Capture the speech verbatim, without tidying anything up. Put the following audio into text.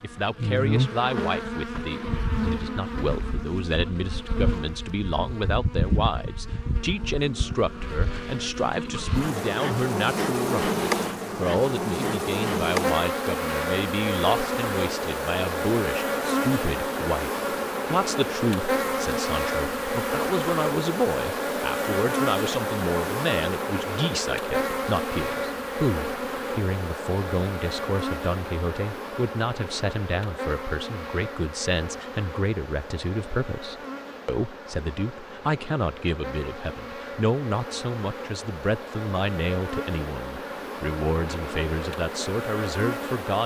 If thou carriest mm-hmm. thy wife with thee, it is not well for those that administer governments to be long without their wives. Teach and instruct her, and strive to smooth down her natural roughness. For all that may be gained by a wise governor may be lost and wasted by a boorish, stupid wife. That's the truth, said Sancho, but that was when I was a boy. Afterwards, when I was something more of a man, it was geese I kept, not pigs. Who, hearing the foregoing discourse of Don Quixote, would not have set him down for a person of great good sense and greater rectitude of purpose. Oh, said the Duke, I cannot give a bit of heaven, no, not so much as the breadth of my nail to anyone. Rewards and favors of that sort are reserved for God